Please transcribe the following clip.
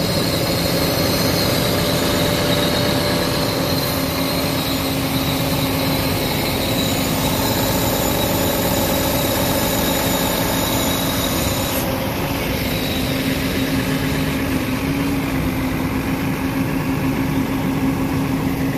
(no speech)